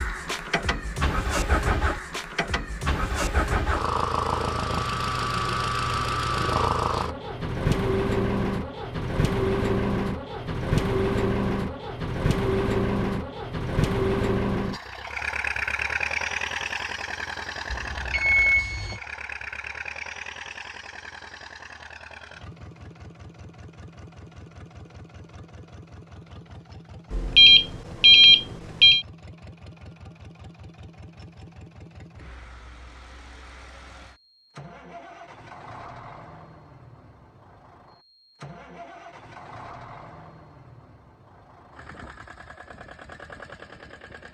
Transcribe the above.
(no speech)